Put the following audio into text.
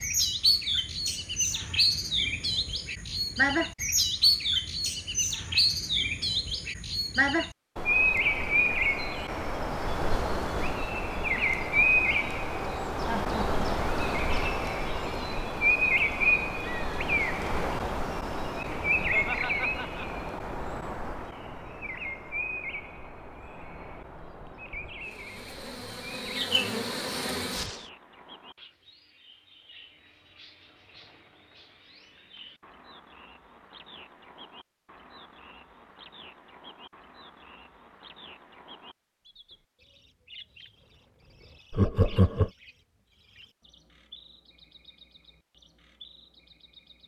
Bye.